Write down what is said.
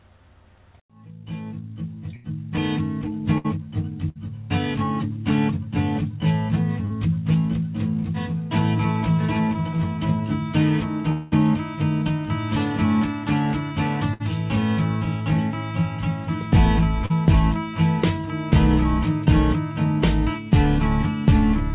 (no speech)